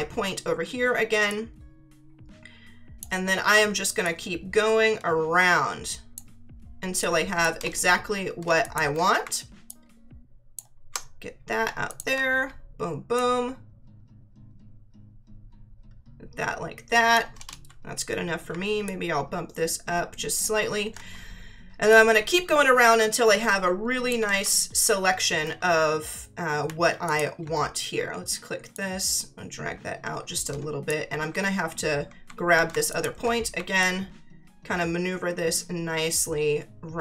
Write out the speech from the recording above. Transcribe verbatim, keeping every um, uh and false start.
point over here again. And then I am just gonna keep going around until I have exactly what I want. Get that out there, boom, boom. That like that. That's good enough for me. Maybe I'll bump this up just slightly. And then I'm gonna keep going around until I have a really nice selection of uh, what I want here. Let's click this and drag that out just a little bit. And I'm gonna have to grab this other point again, kind of maneuver this nicely